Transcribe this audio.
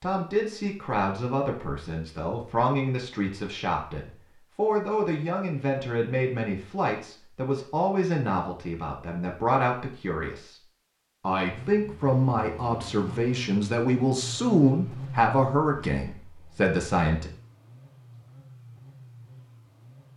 Tom did see crowds of other persons, though, thronging the streets of Shopton, for though the young inventor had made many flights, there was always a novelty about them that brought out the curious. "I think from my observations that we will soon have a hurricane," said the scientist.